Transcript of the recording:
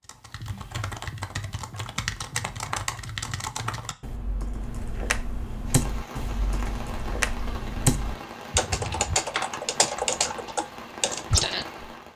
(no speech)